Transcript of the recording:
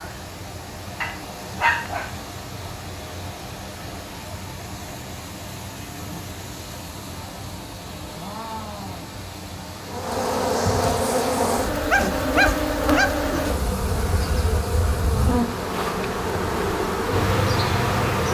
(no speech)